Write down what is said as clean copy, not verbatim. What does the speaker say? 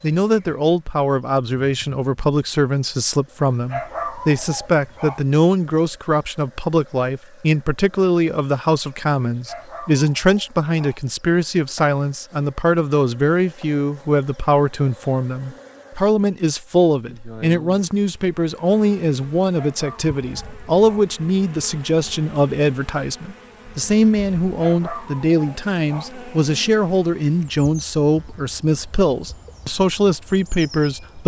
They know that their old power of observation over public servants has slipped from them. They suspect that the known gross corruption of public life, and particularly of the House of Commons, is entrenched behind a conspiracy of silence on the part of those very few who have the power to inform them. Parliament is full of it, and it runs newspapers only as one of its activities, all of which need the suggestion of advertisement. The same man who owned the Daily Times was a shareholder in Jones Soap or Smith's Pills. Socialist free papers,